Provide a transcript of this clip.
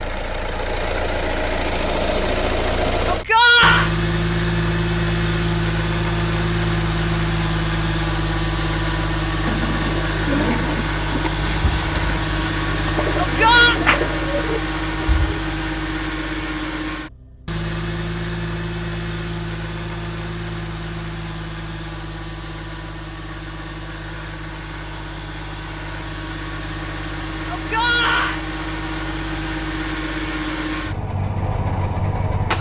Oh God! Oh God! Oh God!